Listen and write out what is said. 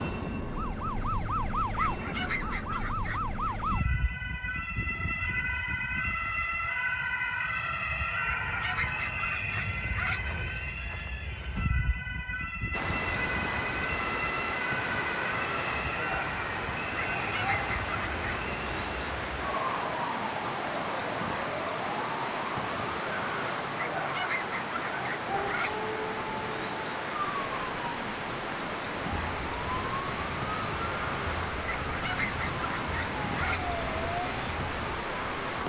(no speech)